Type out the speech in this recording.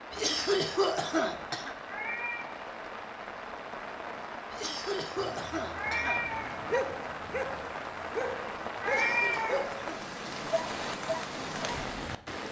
(no speech)